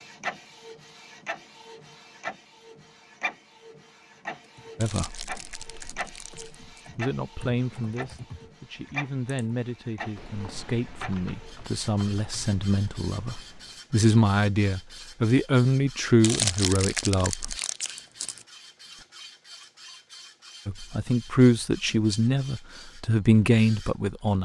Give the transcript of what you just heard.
Ever. Was it not plain from this that she even then meditated an escape from me to some less sentimental lover? This is my idea of the only true and heroic love. I think proves that she was never to have been gained but with honour.